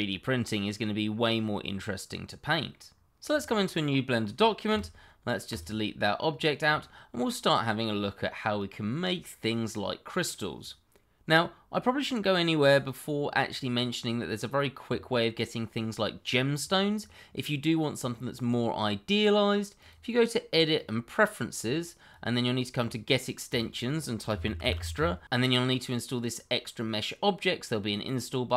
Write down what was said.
3D printing is going to be way more interesting to paint. So let's go into a new Blender document. Let's just delete that object out, and we'll start having a look at how we can make things like crystals. Now, I probably shouldn't go anywhere before actually mentioning that there's a very quick way of getting things like gemstones. If you do want something that's more idealized, if you go to Edit and Preferences, and then you'll need to come to Get Extensions and type in Extra, and then you'll need to install this Extra Mesh Objects. There'll be an install button.